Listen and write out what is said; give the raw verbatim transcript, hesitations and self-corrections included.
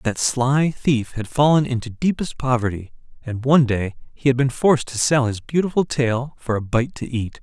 That sly thief had fallen into deepest poverty, and one day he had been forced to sell his beautiful tail for a bite to eat.